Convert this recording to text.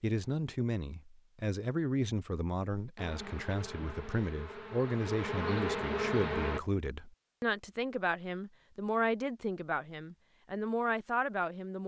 It is none too many, as every reason for the modern, as contrasted with the primitive, organization of industry should be included. Not to think about him, the more I did think about him, and the more I thought about him, the more